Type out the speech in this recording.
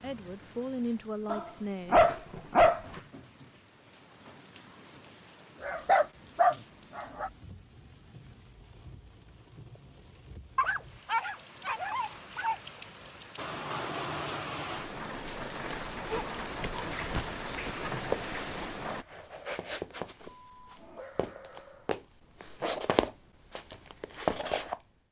Edward fallen into a like snare.